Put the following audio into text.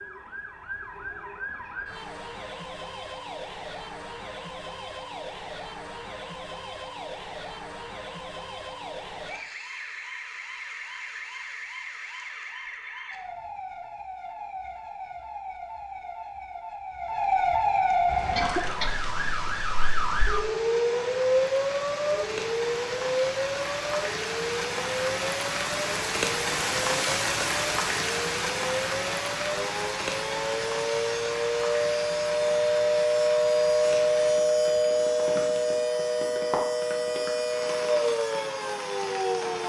(no speech)